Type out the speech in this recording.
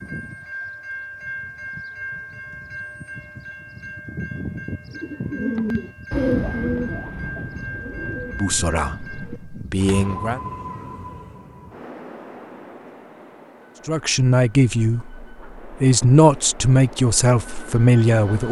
Busora. Being instruction I give you is not to make yourself familiar with